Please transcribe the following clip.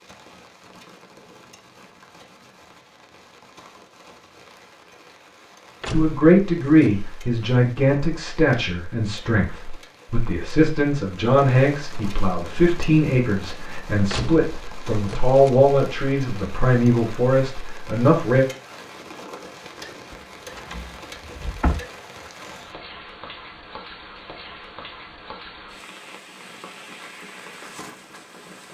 To a great degree, his gigantic stature and strength. With the assistance of John Hanks, he plowed 15 acres and split from the tall walnut trees of the primeval forest enough rail.